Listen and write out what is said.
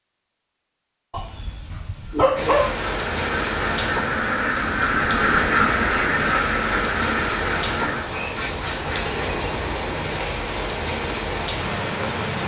(no speech)